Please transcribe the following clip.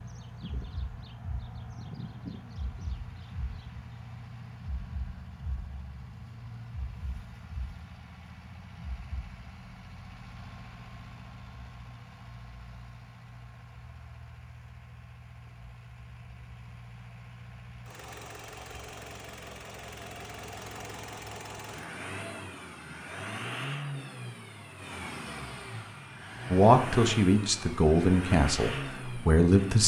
Walked till she reached the golden castle, where lived the